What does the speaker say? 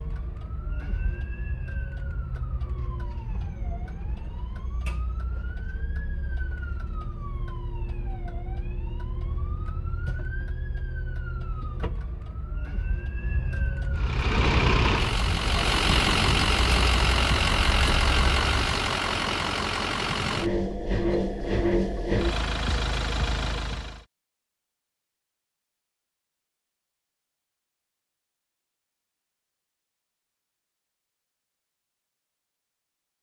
(no speech)